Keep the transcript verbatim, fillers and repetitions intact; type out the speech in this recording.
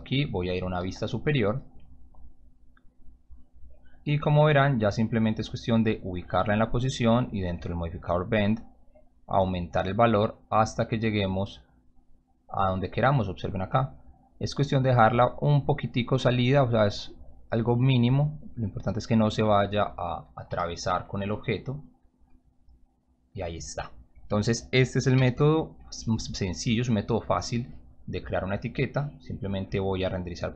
Aquí voy a ir a una vista superior. Y como verán, ya simplemente es cuestión de ubicarla en la posición y dentro del modificador Bend aumentar el valor hasta que lleguemos a donde queramos. Observen acá. Es cuestión de dejarla un poquitico salida, o sea, es algo mínimo. Lo importante es que no se vaya a atravesar con el objeto. Y ahí está. Entonces este es el método sencillo, es un método fácil de crear una etiqueta. Simplemente voy a renderizar